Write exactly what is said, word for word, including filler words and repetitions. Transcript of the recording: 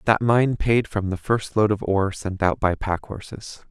That mine paid from the first load of ore sent out by pack horses.